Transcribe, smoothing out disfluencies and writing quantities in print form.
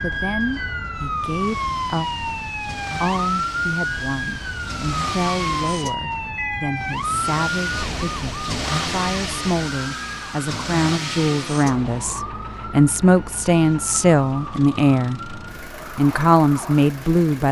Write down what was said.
But then he gave up all he had won and fell lower than his savage Egyptian. The fire smoldered as a crown of jewels around us, and smoke stands still in the air, and columns made blue by